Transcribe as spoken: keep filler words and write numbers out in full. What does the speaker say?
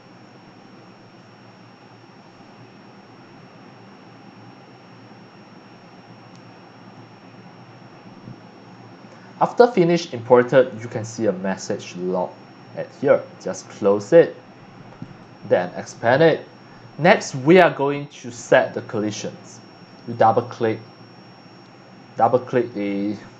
After finish imported, you can see a message log at here. Just close it, then expand it. Next, we are going to set the collisions. You double click, double click the